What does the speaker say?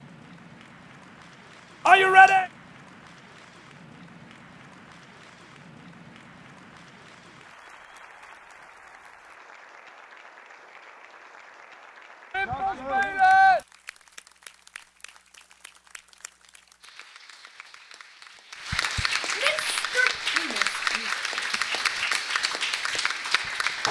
Are you ready?